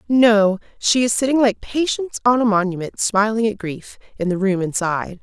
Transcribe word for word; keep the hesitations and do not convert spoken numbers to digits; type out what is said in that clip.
No, she is sitting like Patience on a monument, smiling at grief, in the room inside.